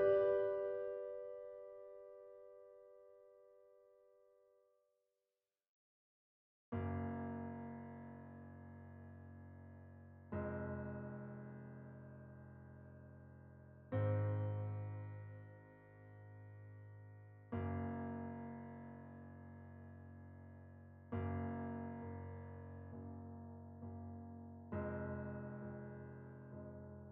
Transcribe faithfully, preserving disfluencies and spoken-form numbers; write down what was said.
(no speech)